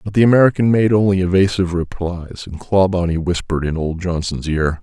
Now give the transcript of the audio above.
But the American made only evasive replies, and Clawbonny whispered in old Johnson's ear,